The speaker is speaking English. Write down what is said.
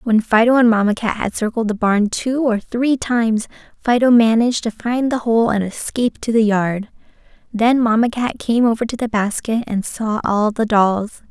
When Fido and Mama Cat had circled the barn 2 or 3 times, Fido managed to find the hole and escape to the yard. Then Mama Cat came over to the basket and saw all the dolls.